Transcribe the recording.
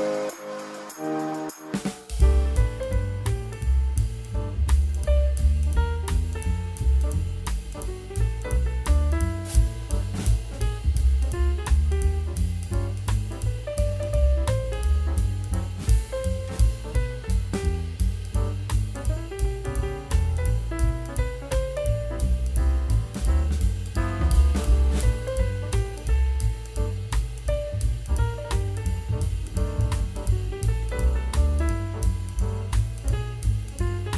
(no speech)